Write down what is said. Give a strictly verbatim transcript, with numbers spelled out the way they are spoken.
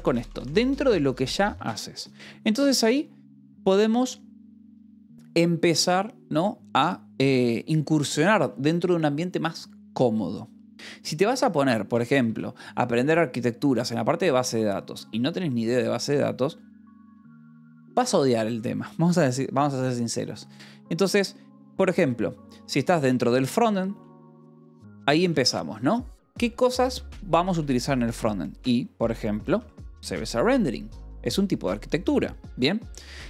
con esto, dentro de lo que ya haces. Entonces ahí podemos empezar, ¿no?, a eh, incursionar dentro de un ambiente más cómodo. Si te vas a poner, por ejemplo, a aprender arquitecturas en la parte de base de datos y no tenés ni idea de base de datos, vas a odiar el tema. Vamos a decir, vamos a ser sinceros. Entonces, por ejemplo, si estás dentro del frontend, ahí empezamos, ¿no? ¿Qué cosas vamos a utilizar en el frontend? Y, por ejemplo, server-side rendering. Es un tipo de arquitectura. Bien.